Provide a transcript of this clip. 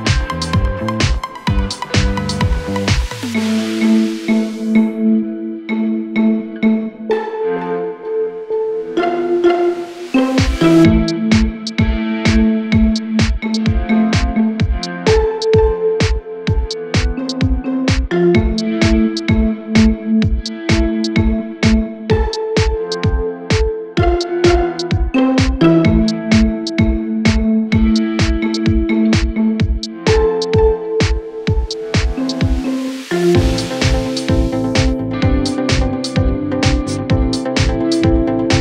(no speech)